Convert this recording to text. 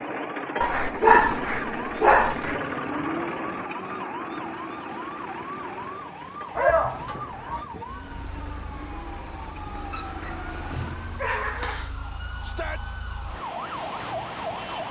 (no speech)